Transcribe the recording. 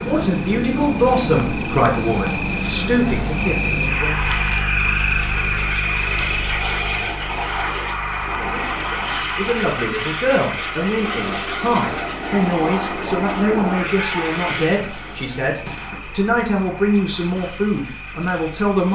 "What a beautiful blossom!" cried the woman, stooping to kiss it. Was a lovely little girl, only an inch high. "No noise, so that no one may guess you are not dead," she said. "Tonight I will bring you some more food, and I will tell the